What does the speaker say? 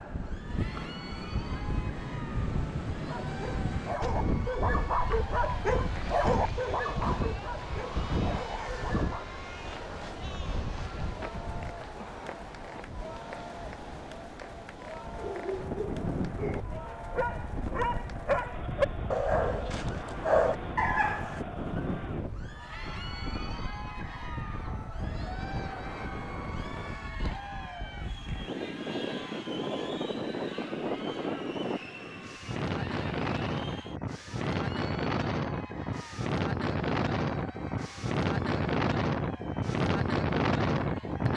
(no speech)